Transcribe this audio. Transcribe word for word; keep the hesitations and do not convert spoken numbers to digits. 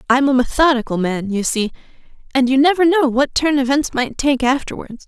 I'm a methodical man, you see, and you never know what turn events might take afterwards.